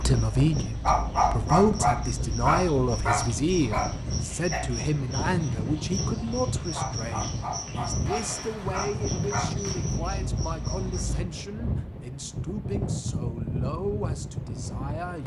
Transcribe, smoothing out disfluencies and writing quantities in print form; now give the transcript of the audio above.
Sultan of Egypt, provoked at this denial of his vizier, said to him in anger which he could not restrain, "Is this the way in which you requite my condescension, in stooping so low as to desire